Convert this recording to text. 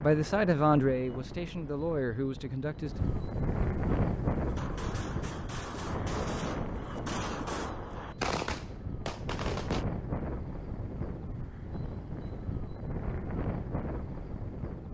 By the side of Andre was stationed the lawyer who was to conduct his...